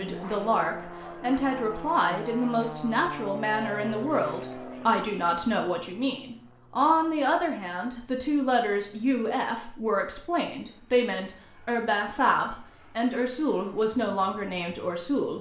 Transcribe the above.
The lark, and had replied in the most natural manner in the world, "I do not know what you mean." On the other hand, the two letters UF were explained. They meant Urbain Fabre, and Ursule was no longer named Ursule.